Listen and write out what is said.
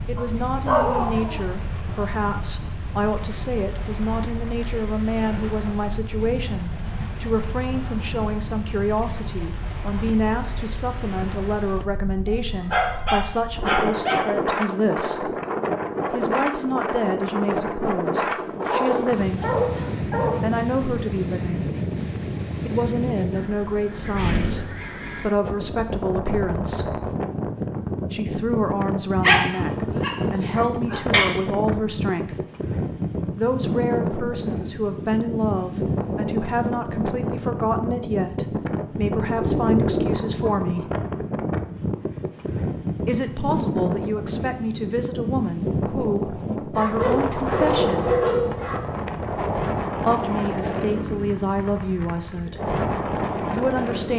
It was not in human nature—perhaps I ought to say it was not in the nature of a man who was in my situation—to refrain from showing some curiosity on being asked to supplement a letter of recommendation by such a postscript as this: "His wife is not dead, as you may suppose. She is living, and I know her to be living." It was an inn of no great size, but of respectable appearance. She threw her arms round my neck, and held me to her with all her strength. Those rare persons who have been in love, and who have not completely forgotten it yet, may perhaps find excuses for me. Is it possible that you expect me to visit a woman who, by her own confession— "Loved me as faithfully as I love you," I said. "You would understand